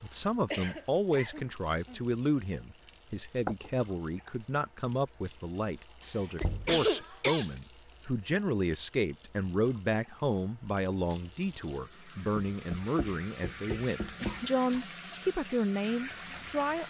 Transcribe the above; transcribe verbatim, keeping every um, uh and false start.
but some of them always contrived to elude him. His heavy cavalry could not come up with the light Seljuk horse bowmen, who generally escaped and rode back home by a long detour, burning and murdering as they went. John, keep up your name. Try